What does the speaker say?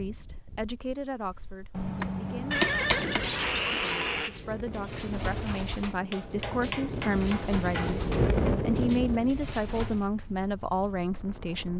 priest, educated at Oxford, began to spread the doctrine of Reformation by his discourses, sermons, and writings, and he made many disciples amongst men of all ranks and stations.